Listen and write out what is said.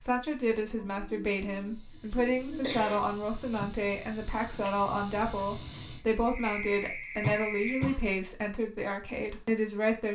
Sancho did as his master bade him, and putting the saddle on Rocinante and the pack saddle on Dapple, they both mounted, and at a leisurely pace entered the arcade. It is right there